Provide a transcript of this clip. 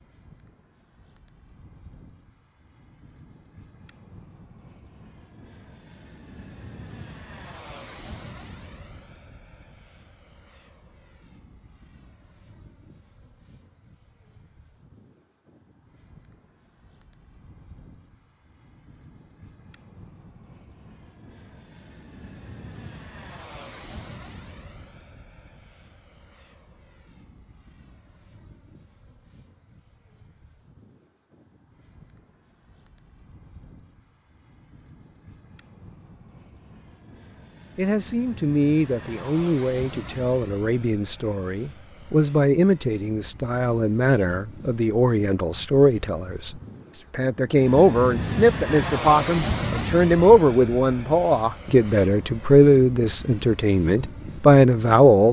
It has seemed to me that the only way to tell an Arabian story was by imitating the style and manner of the Oriental storytellers. Mr. Panther came over and sniffed at Mr. Possum and turned him over with one paw. It better to prelude this entertainment by an avowal